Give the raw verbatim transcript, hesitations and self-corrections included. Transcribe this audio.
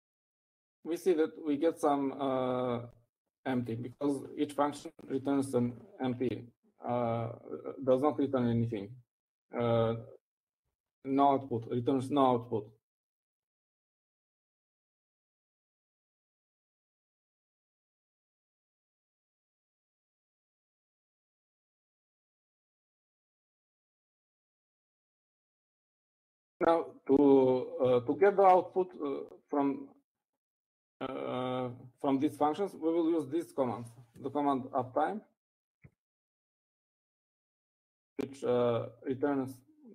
we see that we get some uh, empty because each function returns an empty, uh, does not return anything. Uh, no output, returns no output. Now, to uh, to get the output uh, from uh, from these functions, we will use this command, the command uptime, which uh, returns